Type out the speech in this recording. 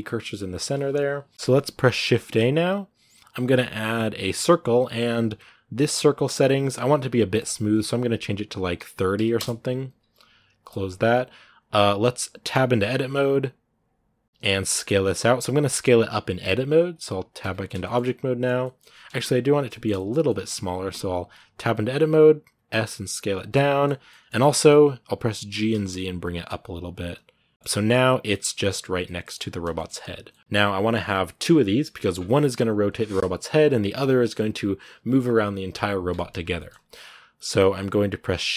cursors in the center there. So let's press Shift-A now. I'm going to add a circle, and this circle settings, I want it to be a bit smooth, so I'm going to change it to like 30 or something. Close that. Let's tab into edit mode and scale this out. So I'm going to scale it up in edit mode. So I'll tab back into object mode now. Actually, I do want it to be a little bit smaller. So I'll tab into edit mode, S, and scale it down. And also I'll press G and Z and bring it up a little bit. So now it's just right next to the robot's head. Now I want to have two of these because one is going to rotate the robot's head and the other is going to move around the entire robot together. So I'm going to press